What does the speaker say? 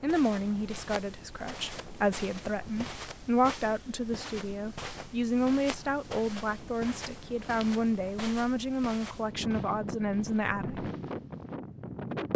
In the morning he discarded his crutch, as he had threatened, and walked out to the studio, using only a stout old blackthorn stick he had found one day when rummaging among a collection of odds and ends in the attic.